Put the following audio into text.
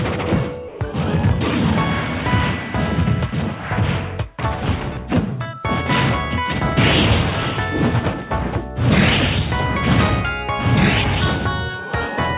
(no speech)